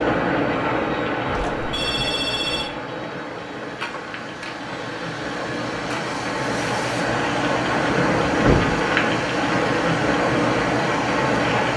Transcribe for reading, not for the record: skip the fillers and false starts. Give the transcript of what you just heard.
(no speech)